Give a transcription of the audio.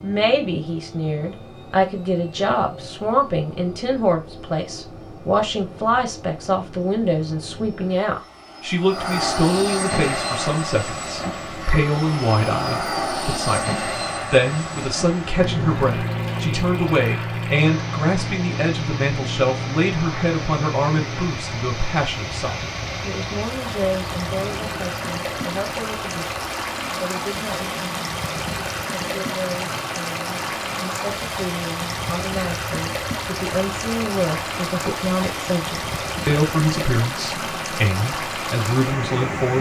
Maybe, he sneered, I could get a job swamping in Tinhorn's place, washing fly specks off the windows and sweeping out. She looked me stonily in the face for some seconds, pale and wide-eyed, but silent. Then, with a sudden catch in her breath, she turned away, and, grasping the edge of the mantel shelf, laid her head upon her arm and burst into a passion of sobbing. It was morning Jay and Billy were husband to help her with the dishes, but he did not eat them. And it was in such a feeling, automatically, with the unseen look of a hypnotic subject. Veiled for his appearance, and, as Reuben was led forward